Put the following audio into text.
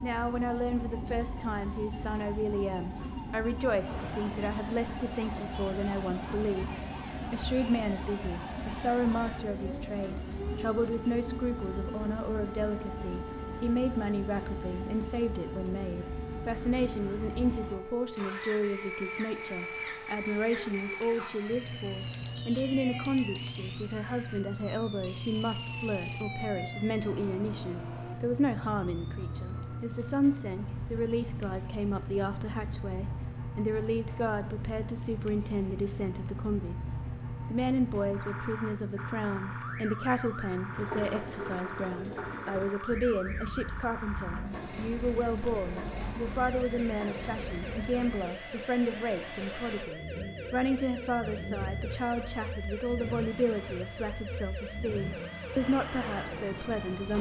Now, when I learned for the first time whose son I really am, I rejoice to think that I have less to thank you for than I once believed. A shrewd man of business, a thorough master of his trade, troubled with no scruples of honour or of delicacy, he made money rapidly and saved it when made. Fascination was an integral portion of Julia Vickers's nature. Admiration was all she lived for, and even in a convict ship, with her husband at her elbow, she must flirt or perish of mental inanition. There was no harm in the creature. As the sun sank, the relief guard came up the after hatchway, and the relieved guard prepared to superintend the descent of the convicts. The man and boys were prisoners of the Crown, and the cattle pen was their exercise ground. I was a plebeian, a ship's carpenter. You were well born. Your father was a man of fashion, a gambler, the friend of rakes and prodigals. Running to her father's side, the child chatted with all the volubility of flattered self-esteem. It was not perhaps so pleasant as